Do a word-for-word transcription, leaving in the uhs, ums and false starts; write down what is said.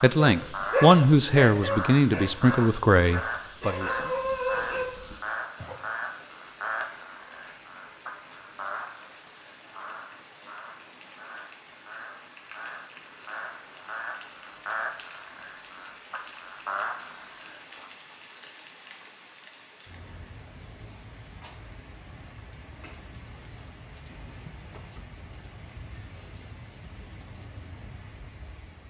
At length, one whose hair was beginning to be sprinkled with gray, but whose